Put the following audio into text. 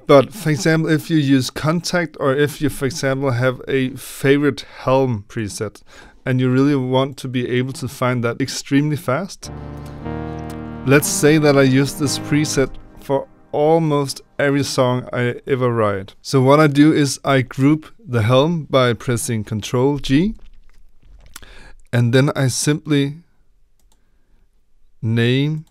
But for example, if you use contact, or if you, for example, have a favorite helm preset, and you really want to be able to find that extremely fast, let's say that I use this preset for almost every song I ever write. So what I do is I group the helm by pressing Ctrl G, and then I simply name